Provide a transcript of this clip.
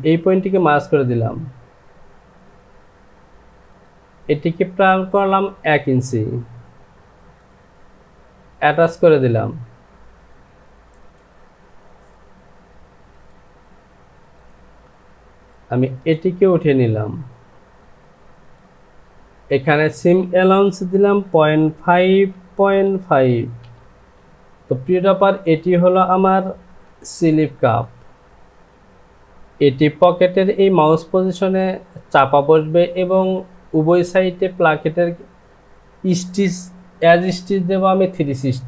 এই পয়েন্টটিকে মার্জ করে দিলাম, এটিকে প্রাণ করলাম 1 ইঞ্চি, অ্যাটাচ করে দিলাম। আমি এটিকে উঠিয়ে নিলাম, এখানে সিম অ্যালাউন্স দিলাম 0.5 তো প্রিয় টপার এটি হলো আমার স্লিপ কাপ। এটি পকেটের এই মাউস পজিশনে চাপা বসবে এবং উভয় সাইডে প্লাকেটের স্টিচ দেবো আমি 3